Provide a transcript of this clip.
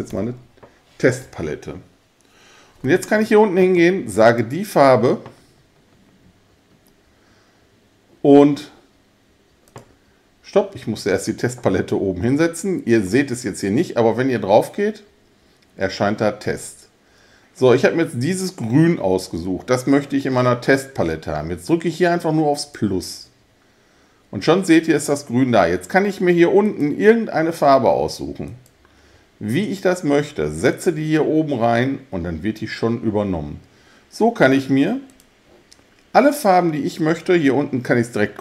Jetzt mal eine Testpalette. Und jetzt kann ich hier unten hingehen, sage die Farbe und stopp, ich musste erst die Testpalette oben hinsetzen. Ihr seht es jetzt hier nicht, aber wenn ihr drauf geht, erscheint da Test. So, ich habe mir jetzt dieses Grün ausgesucht. Das möchte ich in meiner Testpalette haben. Jetzt drücke ich hier einfach nur aufs Plus. Und schon seht ihr, ist das Grün da. Jetzt kann ich mir hier unten irgendeine Farbe aussuchen. Wie ich das möchte. Setze die hier oben rein und dann wird die schon übernommen. So kann ich mir alle Farben, die ich möchte, hier unten kann ich es direkt